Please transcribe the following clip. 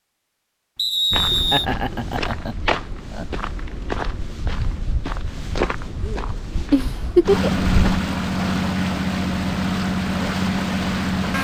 (no speech)